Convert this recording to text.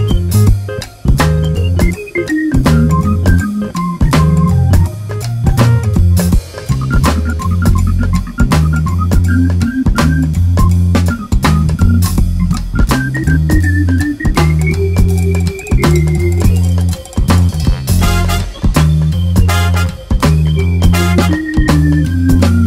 (no speech)